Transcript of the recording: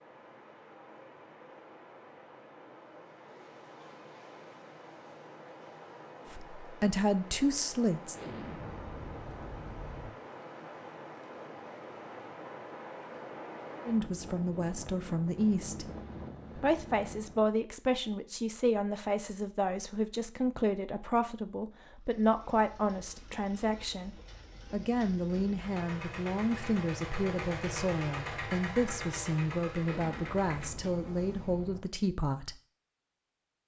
and had 2 slits wind was from the west or from the east. Both faces bore the expression which you see on the faces of those who have just concluded a profitable but not quite honest transaction. Again the lean hand with long fingers appeared above the soil, and this was seen groping about the grass till it laid hold of the teapot.